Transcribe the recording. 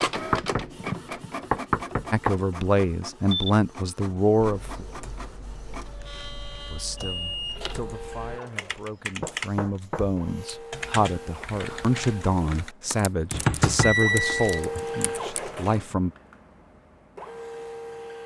Back over Blaze and Blent was the roar of... It was still, till the fire had broken the frame of bones, hot at the heart. One should dawn, savage, to sever the soul of each, life from...